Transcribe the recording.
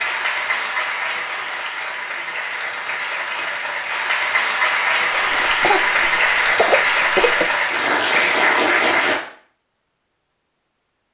(no speech)